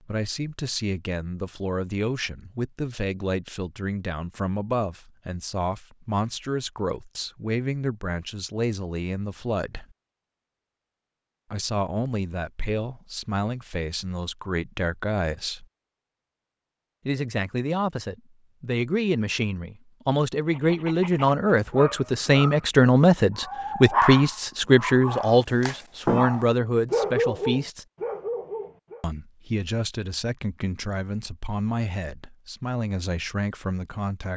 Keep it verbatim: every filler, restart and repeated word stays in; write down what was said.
but I seemed to see again the floor of the ocean, with the vague light filtering down from above, and soft, monstrous growths waving their branches lazily in the flood. I saw only that pale, smiling face and those great dark eyes. It is exactly the opposite. They agree in machinery. Almost every great religion on earth works with the same external methods, with priests, scriptures, altars, sworn brotherhoods, special feasts. He adjusted a second contrivance upon my head, smiling as I shrank from the contact